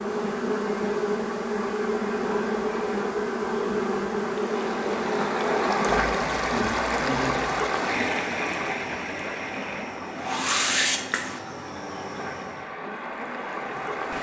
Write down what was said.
(no speech)